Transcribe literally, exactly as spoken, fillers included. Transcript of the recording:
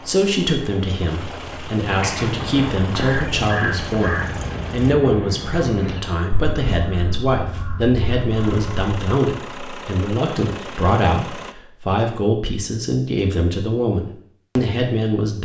So she took them to him, and asked him to keep them till her child was born. And no one was present at the time but the headman's wife. Then the headman was dumbfounded, and reluctantly brought out five gold pieces and gave them to the woman. And the headman was